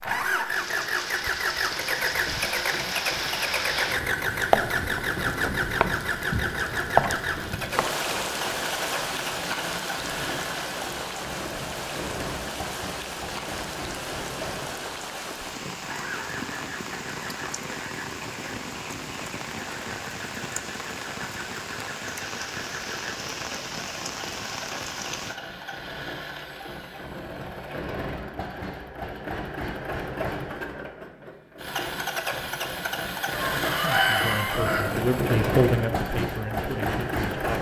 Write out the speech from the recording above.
Everybody's holding up the paper and putting it in the top.